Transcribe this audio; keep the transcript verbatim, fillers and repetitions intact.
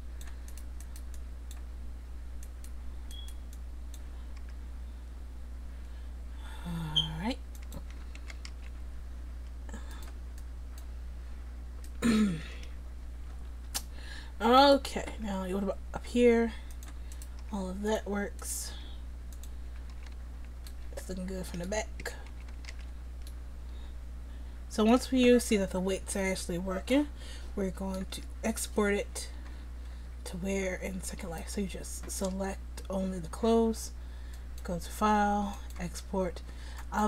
All right. Okay, now what about up here? All of that works. It's looking good from the back. So once we see that the weights are actually working, we're going to export it to where in Second Life. So you just select only the clothes, go to File, Export.